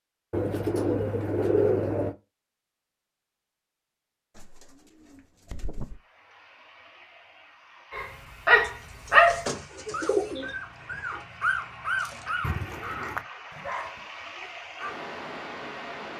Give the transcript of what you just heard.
(no speech)